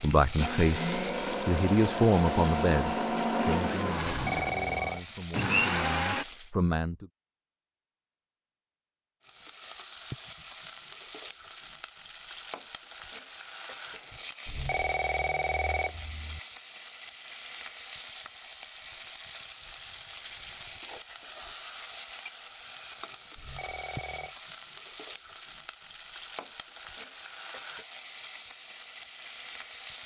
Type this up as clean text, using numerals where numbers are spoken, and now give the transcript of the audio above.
Black in the face, the hideous form upon the bed, from man to